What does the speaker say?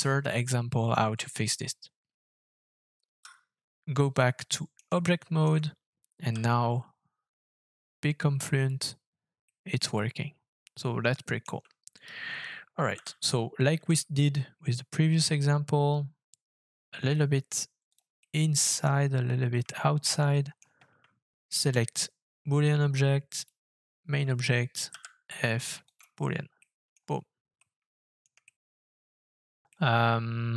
third example how to fix this. Go back to object mode, and now become fluent. It's working. So that's pretty cool. All right, so like we did with the previous example, a little bit inside, a little bit outside, select Boolean object, main object, f Boolean. Boom.